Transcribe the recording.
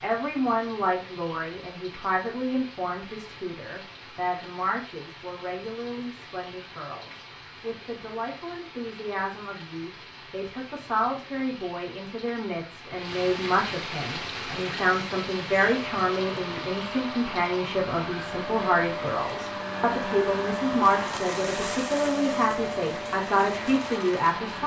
Everyone liked Laurie, and he privately informed his tutor that the Marches were regularly splendid girls. With the delightful enthusiasm of youth, they took the solitary boy into their midst and made much of him, and he found something very charming in the innocent companionship of these simple-hearted girls. At the table, Mrs. March said with a particularly happy face, "I've got a treat for you after supper.